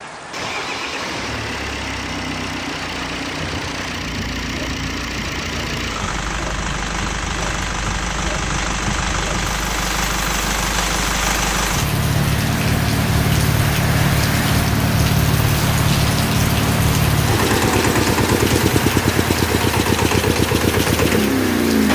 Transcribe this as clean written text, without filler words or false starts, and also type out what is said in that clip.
(no speech)